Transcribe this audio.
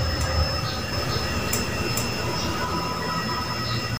(no speech)